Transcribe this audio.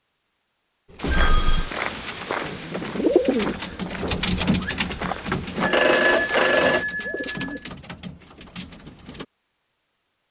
(no speech)